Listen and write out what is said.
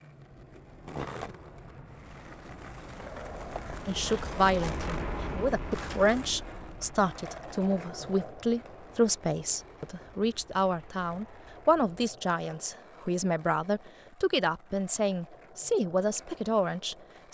It shook violently. With a quick wrench, started to move swiftly through space. Reached our town, one of these giants, who is my brother, took it up and saying, "See what a specked orange,"